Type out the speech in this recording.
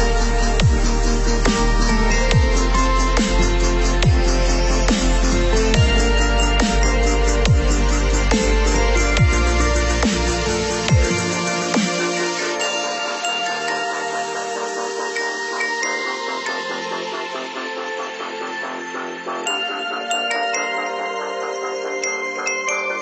(no speech)